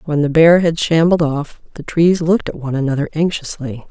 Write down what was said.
When the bear had shambled off, the trees looked at one another anxiously.